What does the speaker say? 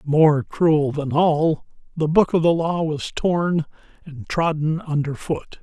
More cruel than all, the book of the law was torn and trodden underfoot.